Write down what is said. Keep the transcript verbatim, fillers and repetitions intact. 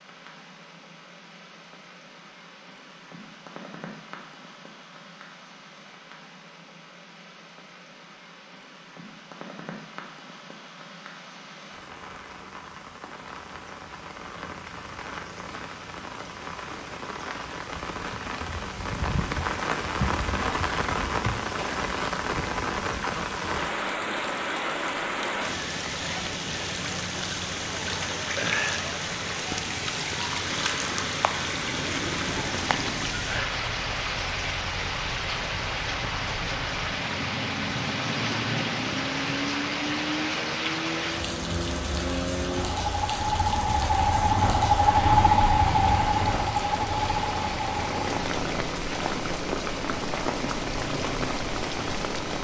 (no speech)